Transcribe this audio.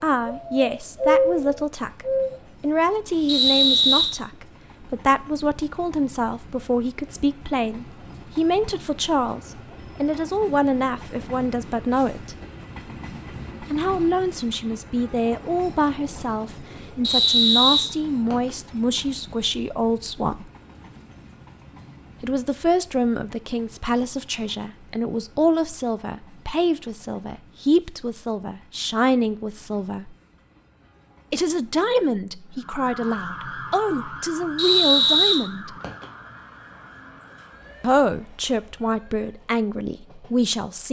Ah, yes, that was little Tuk. In reality his name was not Tuk, but that was what he called himself before he could speak plain. He meant it for Charles, and it is all one enough if one does but know it. And how lonesome she must be there all by herself in such a nasty, moist, mushy, squishy old swamp. It was the first room of the king's palace of treasure, and it was all of silver, paved with silver, heaped with silver, shining with silver. "It is a diamond!" he cried aloud. "Oh, 'tis a real diamond!" "Oh," chirped Whitebird angrily, "we shall see."